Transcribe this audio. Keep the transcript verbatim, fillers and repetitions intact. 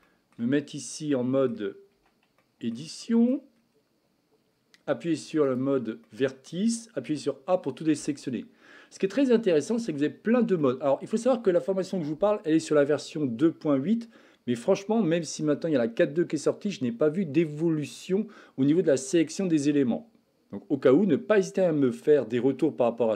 me mettre ici en mode édition, appuyer sur le mode vertice, appuyer sur A pour tout désélectionner. Ce qui est très intéressant, c'est que vous avez plein de modes. Alors, il faut savoir que la formation que je vous parle, elle est sur la version deux point huit. Mais franchement, même si maintenant il y a la quatre point deux qui est sortie, je n'ai pas vu d'évolution au niveau de la sélection des éléments. Donc, au cas où, ne pas hésiter à me faire des retours par rapport à